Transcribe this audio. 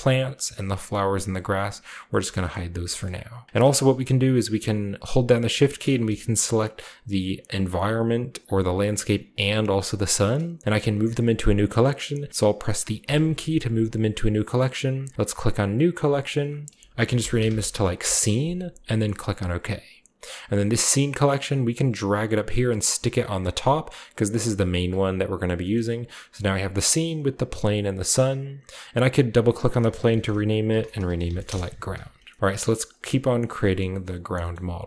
plants and the flowers and the grass, we're just going to hide those for now. And also what we can do is we can hold down the shift key and we can select the environment or the landscape and also the sun, and I can move them into a new collection. So I'll press the M key to move them into a new collection. Let's click on new collection. I can just rename this to like scene and then click on OK. And then this scene collection, we can drag it up here and stick it on the top because this is the main one that we're going to be using. So now I have the scene with the plane and the sun, and I could double click on the plane to rename it and rename it to like ground. All right, so let's keep on creating the ground model.